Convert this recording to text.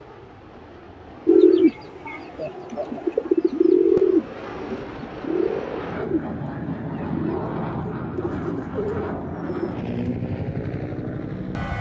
(no speech)